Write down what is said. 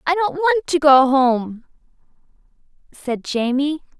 I don't want to go home, said Jamie.